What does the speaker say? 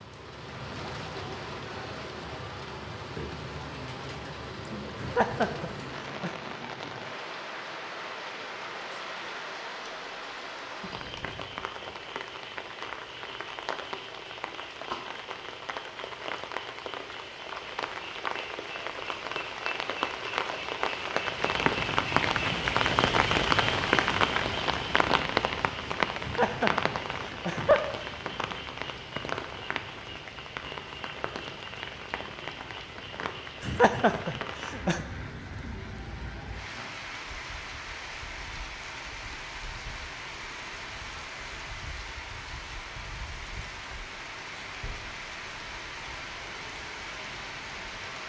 (no speech)